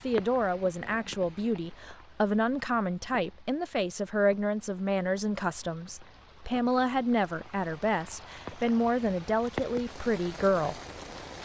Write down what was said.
Theodora was an actual beauty, of an uncommon type, in the face of her ignorance of manners and customs. Pamela had never, at her best, been more than a delicately pretty girl.